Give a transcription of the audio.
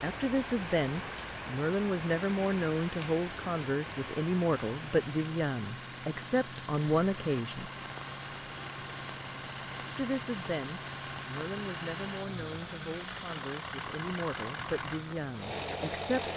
After this event, Merlin was never more known to hold converse with any mortal but Viviane, except on one occasion. After this event, Merlin was never more known to hold converse with any mortal but Viviane, except